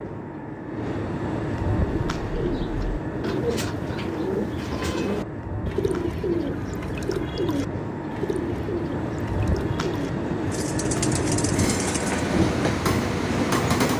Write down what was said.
(no speech)